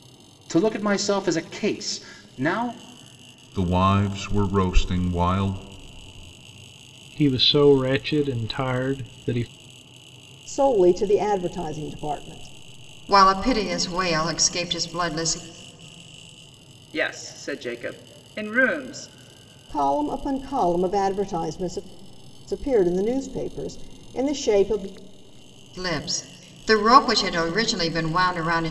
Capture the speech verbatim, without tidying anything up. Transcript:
to look at myself as a case. Now... The wives were roasting while... He was so wretched and tired that he... solely to the advertising department. While a piteous wail escaped his bloodless... Yes, said Jacob. In rooms. Column upon column of advertisements appeared in the newspapers in the shape of... lips. The rope which had originally been wound around